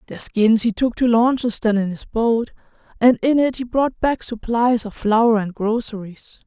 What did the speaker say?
The skins he took to Launceston in his boat, and in it he brought back supplies of flour and groceries.